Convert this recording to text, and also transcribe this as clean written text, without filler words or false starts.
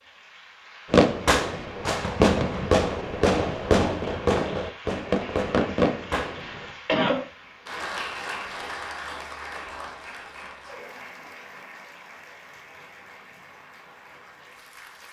(no speech)